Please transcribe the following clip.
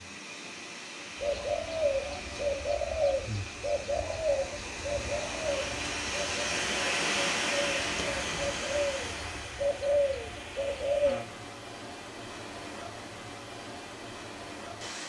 (no speech)